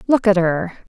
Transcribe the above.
Look at her.